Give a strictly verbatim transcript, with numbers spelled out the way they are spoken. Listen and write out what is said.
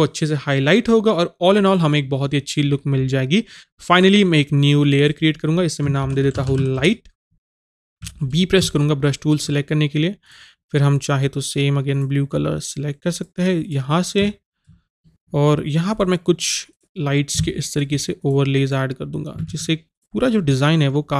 अच्छे से हाईलाइट होगा और ऑल इन ऑल हमें एक बहुत ही अच्छी लुक मिल जाएगी। फाइनली मैं एक न्यू लेयर क्रिएट करूंगा, इससे मैं नाम दे देता हूँ लाइट। बी प्रेस करूंगा ब्रश टूल सेलेक्ट करने के लिए, फिर हम चाहे तो same again blue colour select कर सकते हैं यहाँ से, और यहाँ पर मैं कुछ लाइट्स के इस तरीके से ओवरलेज ऐड कर दूंगा, जिससे पूरा जो डिज़ाइन है वो